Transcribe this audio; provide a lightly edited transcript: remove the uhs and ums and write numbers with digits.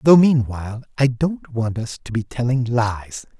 Though meanwhile, I don't want us to be telling lies.